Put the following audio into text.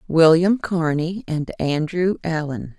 William Carney and Andrew Allen.